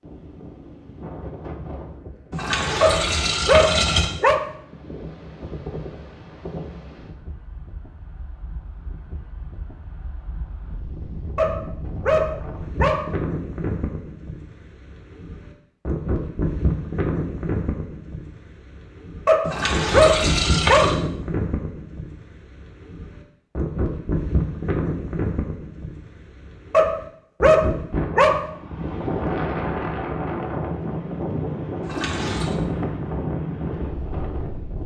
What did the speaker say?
(no speech)